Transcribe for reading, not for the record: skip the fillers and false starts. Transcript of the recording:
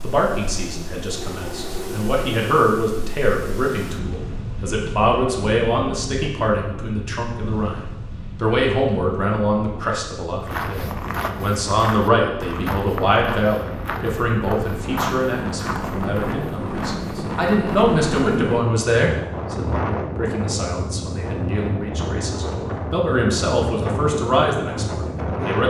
The barking season had just commenced, and what he had heard was the tear of the ripping tool as it plowed its way along the sticky parting between the trunk and the rind. Their way homeward ran along the crest of a lofty hill, whence on the right they beheld a wide valley, differing both in feature and atmosphere from that of Newcomb Reasons. "I didn't know Mr. Winterbourne was there," said Margaret, breaking the silence when they had nearly reached Grace's door. Melbury himself was the first to rise the next morning. He read